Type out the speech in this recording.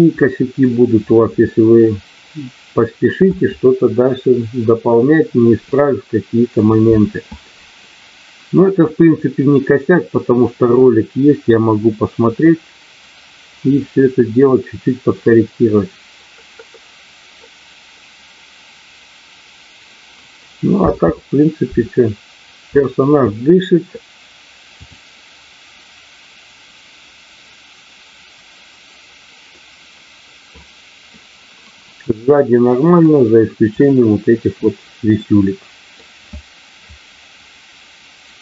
косяки будут у вас, если вы поспешите что-то дальше дополнять, не исправив какие-то моменты. Но это в принципе не косяк, потому что ролик есть, я могу посмотреть и все это дело чуть-чуть подкорректировать. Ну а так в принципе все. Персонаж дышит. Сзади нормально, за исключением вот этих вот висюлек.